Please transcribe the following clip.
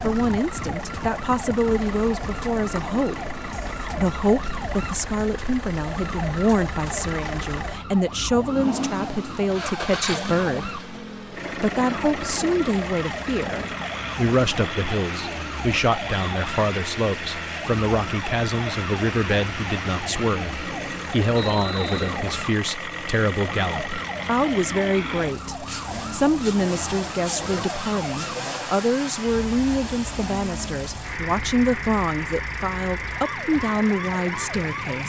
For one instant, that possibility rose before as a hope. The hope that the Scarlet Pimpernel had been warned by Sir Andrew, and that Chauvelin's trap had failed to catch his bird. But that hope soon gave way to fear. We rushed up the hills. We shot down their farther slopes. From the rocky chasms of the riverbed he did not swerve. He held on over them his fierce, terrible gallop. The crowd was very great. Some of the minister's guests were departing. Others were leaning against the banisters, watching the throngs that filed up and down the wide staircase.